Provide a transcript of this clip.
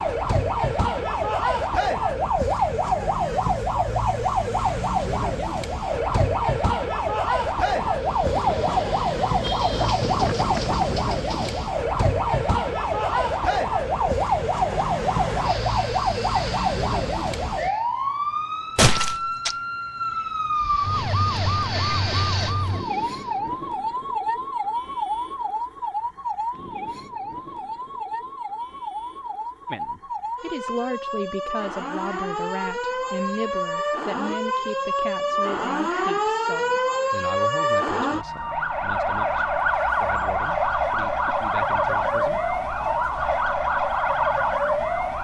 It is largely because of Robber the Rat and Nibbler that men keep the cats written in heaps so. Then I will hold my place myself. Master Much, Brad Warden, will you put me back into prison?